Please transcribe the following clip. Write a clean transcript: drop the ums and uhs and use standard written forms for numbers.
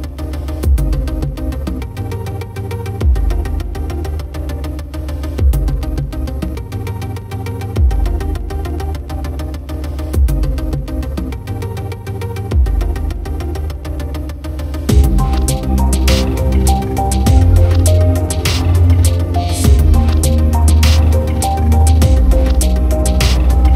(no speech)